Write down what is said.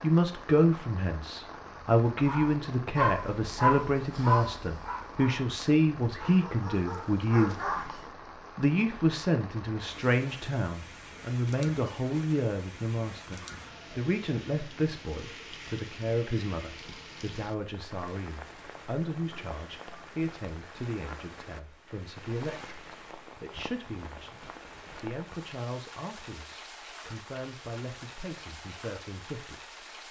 You must go from hence. I will give you into the care of a celebrated master, who shall see what he can do with you." The youth was sent into a strange town, and remained a whole year with the master. The regent left this boy to the care of his mother, the Dowager Czarina, under whose charge he attained to the age of 10, Prince of the Electorate. It should be mentioned that the Emperor Charles afterwards confirmed by letters patent in 1350